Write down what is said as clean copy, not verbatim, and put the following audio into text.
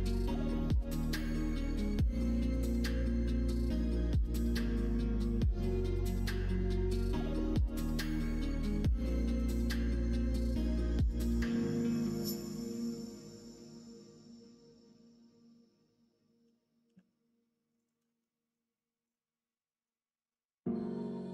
(no speech)